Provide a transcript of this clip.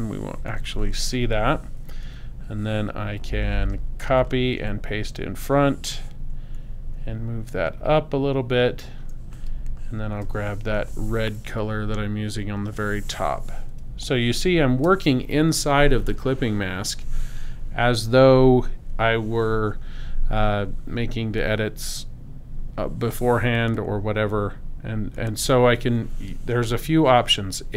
We won't actually see that. And then I can copy and paste in front and move that up a little bit. And then I'll grab that red color that I'm using on the very top. So you see I'm working inside of the clipping mask as though I were making the edits beforehand or whatever. And so I can, there's a few options.